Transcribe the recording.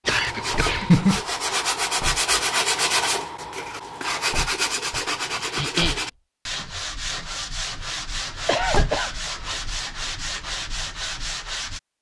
(no speech)